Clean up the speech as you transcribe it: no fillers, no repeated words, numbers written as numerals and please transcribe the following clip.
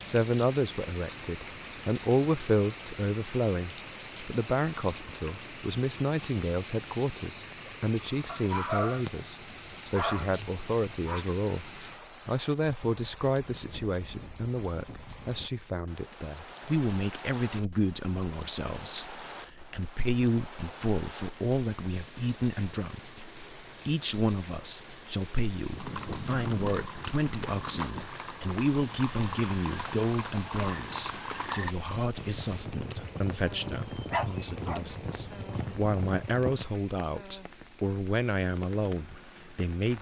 7 others were erected, and all were filled to overflowing. But the Barrack Hospital was Miss Nightingale's headquarters, and the chief scene of her labours, though she had authority over all. I shall therefore describe the situation and the work as she found it there. We will make everything good among ourselves, and pay you in full for all that we have eaten and drunk. Each one of us shall pay you a fine worth 20 oxen, and we will keep on giving you gold and bronze, till your heart is softened. "And fetch them," answered Ulysses, "while my arrows hold out, or when I am alone. They may